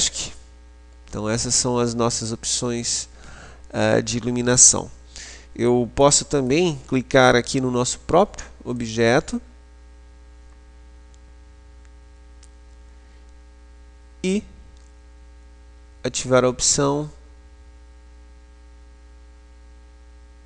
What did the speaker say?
Então essas são as nossas opções de iluminação. Eu posso também clicar aqui no nosso próprio objeto e ativar a opção